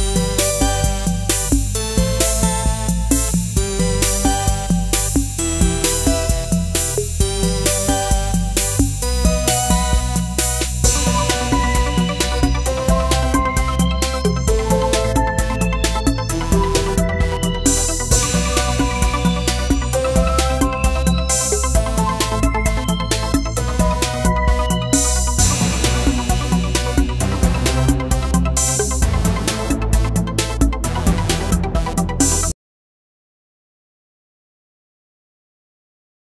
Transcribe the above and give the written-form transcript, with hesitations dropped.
(no speech)